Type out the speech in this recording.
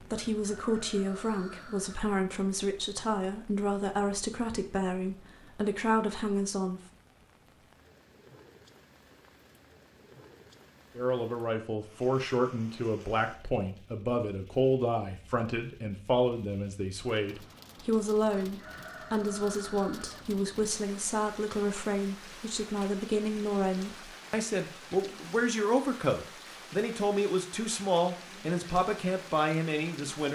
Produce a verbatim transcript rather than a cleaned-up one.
That he was a courtier of rank was apparent from his rich attire and rather aristocratic bearing, and a crowd of hangers-on. Barrel of a rifle foreshortened to a black point. Above it, a cold eye fronted and followed them as they swayed. He was alone, and as was his wont, he was whistling a sad little refrain which had neither beginning nor end. I said, "Well, where's your overcoat?" Then he told me it was too small, and his papa can't buy him any this winter.